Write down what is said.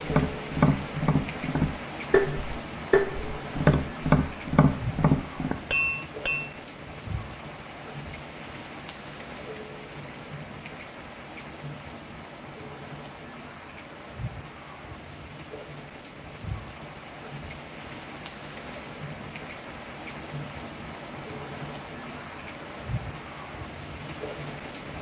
(no speech)